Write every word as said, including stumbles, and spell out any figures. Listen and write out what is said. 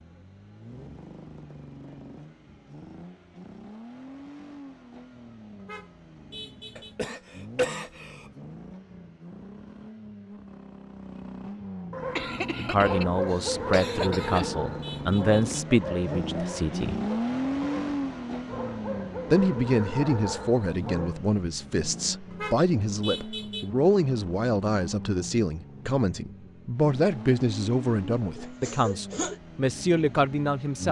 Cardinal was spread through the castle, and then speedily reached the city. Then he began hitting his forehead again with one of his fists, biting his lip, rolling his wild eyes up to the ceiling, commenting, "But that business is over and done with." The council, Monsieur le Cardinal himself,